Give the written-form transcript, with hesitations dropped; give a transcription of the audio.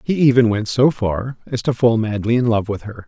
He even went so far as to fall madly in love with her.